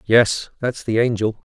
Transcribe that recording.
Yes, that's the angel.